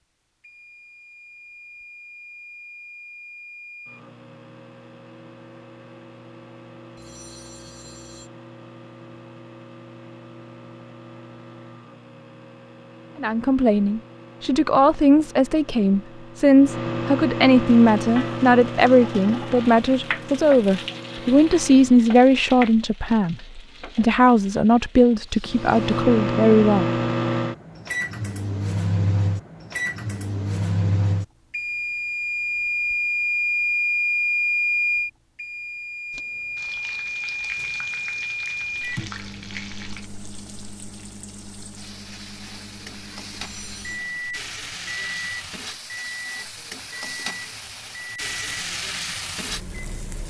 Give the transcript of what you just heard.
And uncomplaining. She took all things as they came, since how could anything matter now that everything that mattered was over? The winter season is very short in Japan, and the houses are not built to keep out the cold very well.